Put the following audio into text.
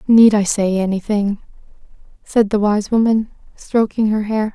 "Need I say anything?" said the wise woman, stroking her hair.